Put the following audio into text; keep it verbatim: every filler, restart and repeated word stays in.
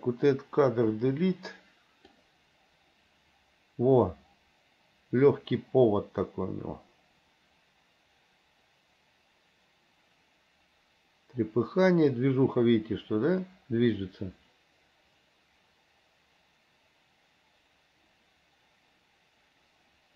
Вот этот кадр delete. Во, легкий повод такой у него. Трепыхание, движуха, видите, что, да, движется.